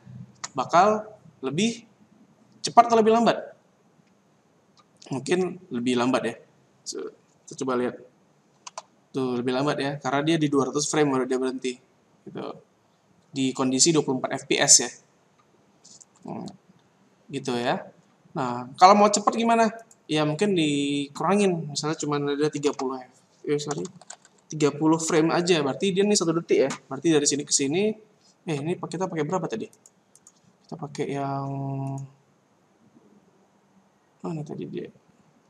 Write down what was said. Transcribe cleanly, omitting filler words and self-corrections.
bakal lebih cepat atau lebih lambat? Mungkin lebih lambat ya. Kita coba lihat. Tuh, lebih lambat ya, karena dia di 200 frame baru dia berhenti. Gitu. Di kondisi 24 fps ya. Gitu ya. Nah, kalau mau cepat gimana? Ya mungkin dikurangin, misalnya cuma ada 30 frame aja, berarti dia ini 1 detik ya. Berarti dari sini ke sini, ini kita pakai berapa tadi? Kita pakai yang mana tadi dia?